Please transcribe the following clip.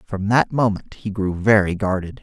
From that moment he grew very guarded.